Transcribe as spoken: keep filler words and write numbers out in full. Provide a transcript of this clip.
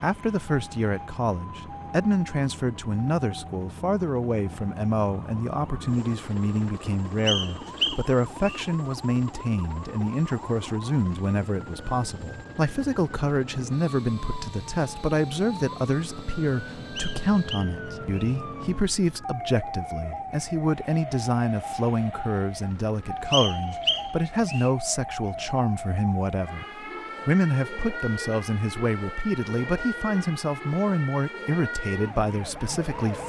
After the first year at college, Edmund transferred to another school farther away from M O, and the opportunities for meeting became rarer, but their affection was maintained and the intercourse resumed whenever it was possible. My physical courage has never been put to the test, but I observe that others appear to count on it. Beauty he perceives objectively, as he would any design of flowing curves and delicate coloring, but it has no sexual charm for him whatever. Women have put themselves in his way repeatedly, but he finds himself more and more irritated by their specifically